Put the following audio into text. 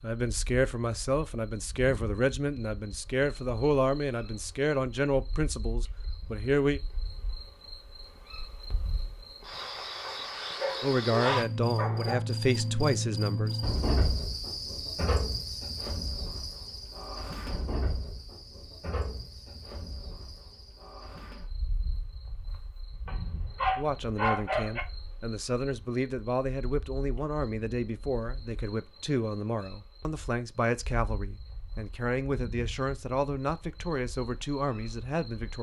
I've been scared for myself, and I've been scared for the regiment, and I've been scared for the whole army, and I've been scared on general principles. But here we... Beauregard at dawn would have to face twice his numbers. Watch on the northern camp, and the Southerners believed that while they had whipped only one army the day before, they could whip two on the morrow, on the flanks by its cavalry, and carrying with it the assurance that although not victorious over two armies, it had been victorious